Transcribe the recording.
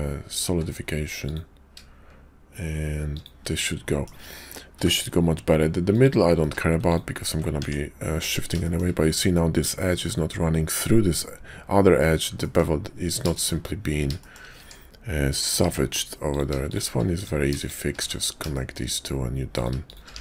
solidification, and this should go much better. The middle I don't care about because I'm gonna be shifting anyway, but you see now this edge is not running through this other edge. The bevel is not simply being savaged over there. This one is very easy fix, just connect these two and you're done.